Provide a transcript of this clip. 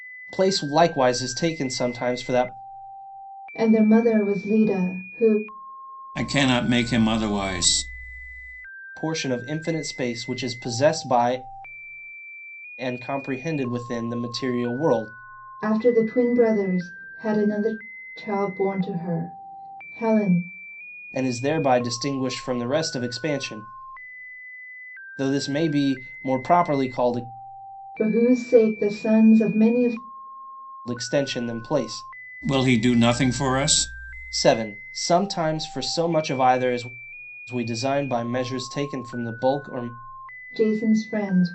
Place likewise is taken sometimes for that. And their mother was Leda, who... I cannot make him otherwise. Portion of infinite space which is possessed by and comprehended within the material world. After the twin brothers had another child born to her, Helen, and is thereby distinguished from the rest of expansion, though this may be more properly called for whose sake the sons of many of extension than place. Will he do nothing for us? 7. Sometimes for so much of either as we design by measures taken from the bulk or Jason's friends